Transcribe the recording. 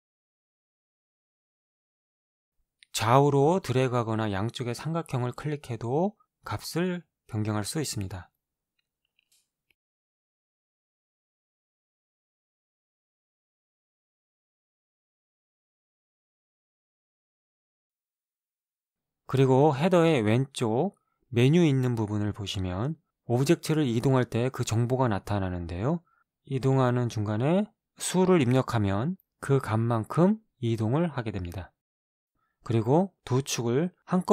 좌우로 드래그하거나 양쪽의 삼각형을 클릭해도 값을 변경할 수 있습니다. 그리고 헤더의 왼쪽 메뉴 있는 부분을 보시면 오브젝트를 이동할 때 그 정보가 나타나는데요. 이동하는 중간에 수를 입력하면 그 값만큼 이동을 하게 됩니다. 그리고 두 축을 한꺼번에